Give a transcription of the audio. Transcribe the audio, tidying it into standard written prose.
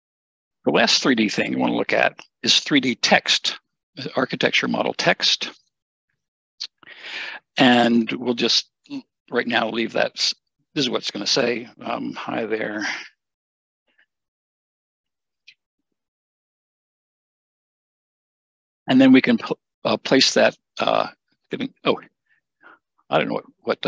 The last 3D thing you want to look at is 3D text, architecture model text. And we'll just right now leave that. This is what it's going to say. Hi there. And then we can place that. I don't know what